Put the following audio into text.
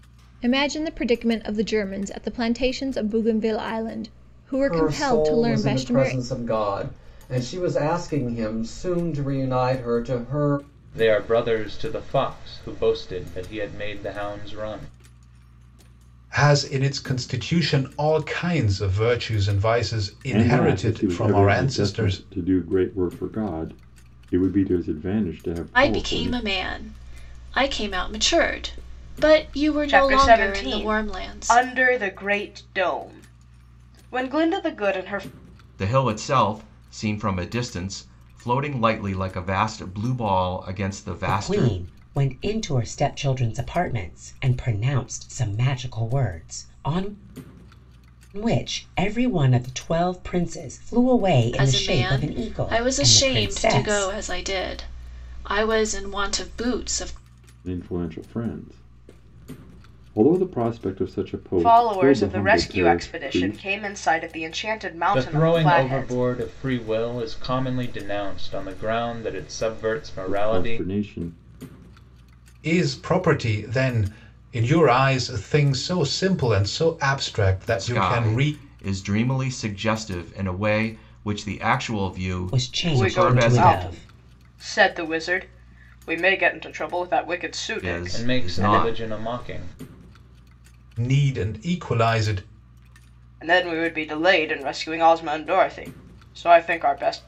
Imagine the predicament of the Germans at the plantations of Bougainville Island, who were compelled to learn Bêche de Mai. Her soul was in the presence of God, and she was asking him soon to reunite her to her. They are brothers to the fox who boasted that he had made the hounds run. Has in its constitution all kinds of virtues and vices inherited from our ancestors. To do great work for God, it would be to his advantage to have. I became a man. I came out matured. But you were no longer 17, in the Wormlands. Under the Great Dome. When Glinda the Good and her... The hill itself, seen from a distance, floating lightly like a vast blue ball against the vaster... The Queen went into her stepchildren's apartments and pronounced some magical words, on which every one of the 12 princes flew away in the shape of an eagle. I was ashamed to go as I did. I was in want of boots of... Influential friends. Although the prospect of such a post... Followers of the rescue expedition came in sight of the enchanted mountain of the Flatheads. The throwing overboard of free will is commonly denounced on the ground that it subverts morality. Is property, then, in your eyes, a thing so simple and so abstract that you can read... is dreamily suggestive in a way which the actual view... was changed to said the wizard. We may get into trouble with that wicked Sudik. And makes religion a mocking. Need and equalize it. And then we would be delayed in rescuing Ozma and Dorothy. So I think our best...